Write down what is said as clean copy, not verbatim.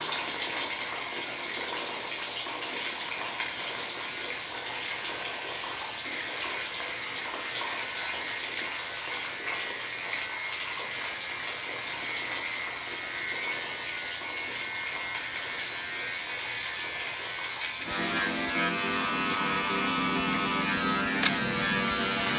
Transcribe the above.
(no speech)